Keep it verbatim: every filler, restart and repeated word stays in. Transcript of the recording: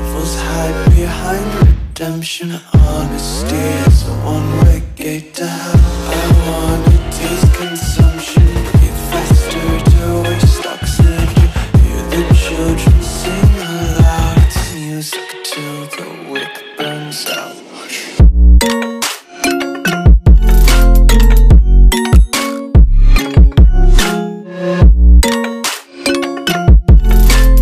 Devils hide behind redemption. Honesty is a one-way gate to hell. I wanna taste consumption, breathe faster to waste oxygen. Hear the children sing aloud. It's music till the wick burns out.